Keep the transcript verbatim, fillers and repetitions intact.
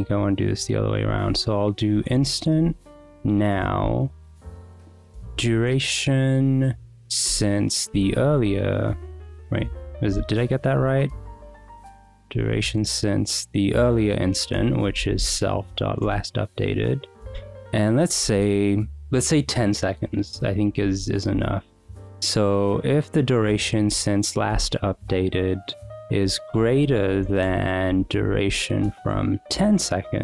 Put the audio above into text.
I want to do this the other way around. So I'll do instant now, duration since the earlier, wait, is it, did I get that right? Duration since the earlier instant, which is self.last updated. And let's say, let's say ten seconds, I think is, is enough. So if the duration since last updated is greater than duration from ten seconds,